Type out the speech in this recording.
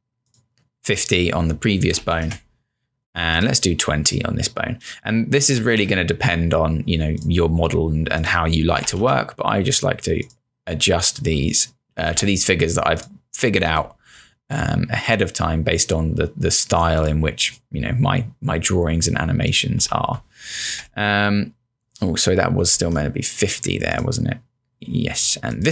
50 on the previous bone. And let's do 20 on this bone. And this is really going to depend on, you know, your model and how you like to work. But I just like to adjust these to these figures that I've figured out ahead of time based on the style in which, you know, my drawings and animations are. Oh, so that was still meant to be 50 there, wasn't it? Yes. And this